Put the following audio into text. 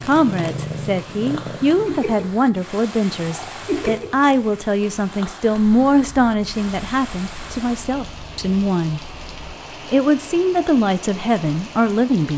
"Comrades," said he, "you have had wonderful adventures, yet I will tell you something still more astonishing that happened to myself." It would seem that the lights of heaven are living beings.